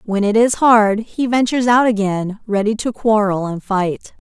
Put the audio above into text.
When it is hard, he ventures out again, ready to quarrel and fight.